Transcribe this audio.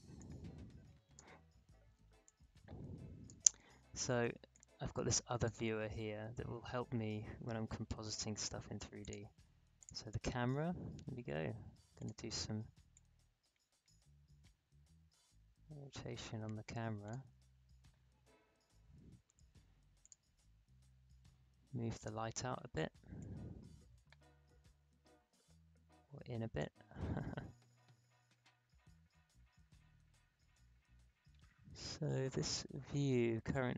So I've got this other viewer here that will help me when I'm compositing stuff in 3D. So the camera, here we go. I'm going to do some rotation on the camera. Move the light out a bit, or in a bit. So this view currently